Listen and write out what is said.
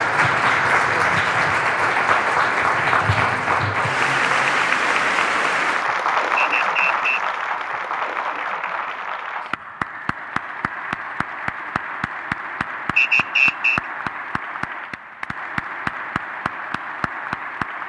(no speech)